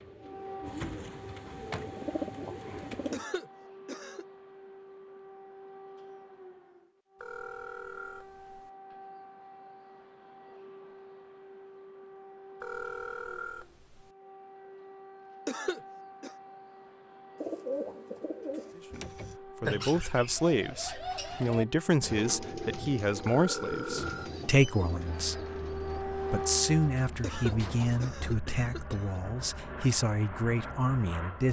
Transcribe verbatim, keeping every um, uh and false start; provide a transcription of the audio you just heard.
For they both have slaves. The only difference is that he has more slaves. Take Orleans. But soon after he began to attack the walls, he saw a great army at a distance.